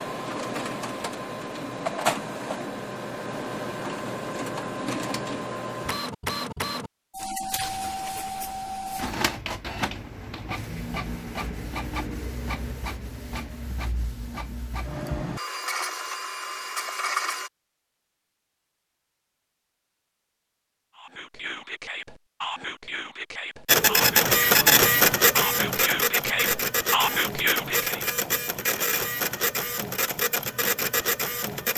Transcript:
(no speech)